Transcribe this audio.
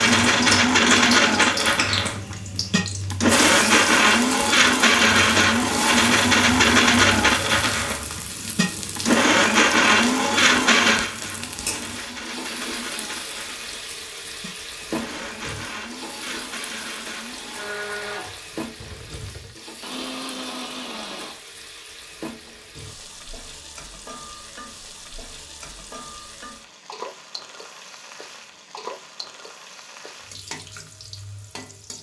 (no speech)